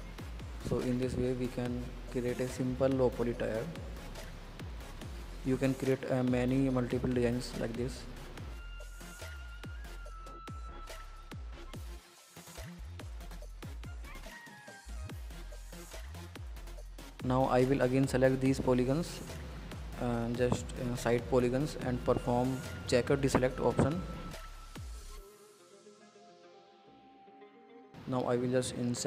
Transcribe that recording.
So in this way we can create a simple low poly tire. You can create many multiple designs like this. Now I will again select these polygons, just side polygons, and perform checker deselect option. Now I will just insert